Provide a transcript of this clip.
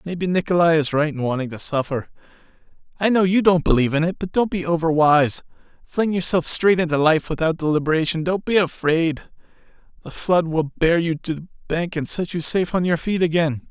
Maybe Nikolai is right in wanting to suffer. I know you don't believe in it, but don't be overwise. Fling yourself straight into life without deliberation. Don't be afraid. The flood will bear you to the bank and set you safe on your feet again.